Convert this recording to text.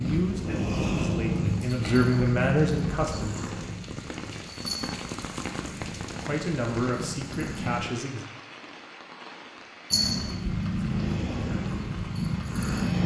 used it easily in observing the manners and customs. Quite a number of secret caches exist.